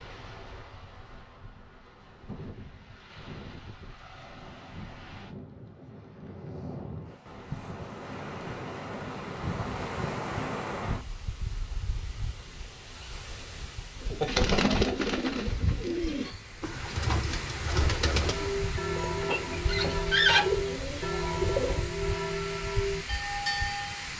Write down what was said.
(no speech)